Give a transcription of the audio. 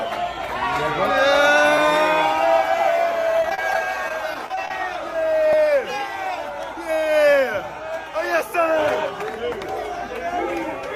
(no speech)